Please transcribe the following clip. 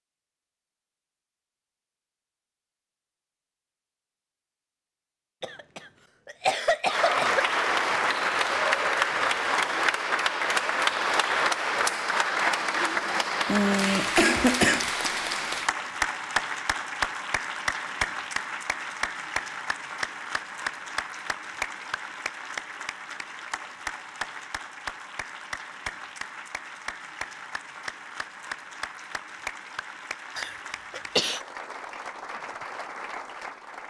(no speech)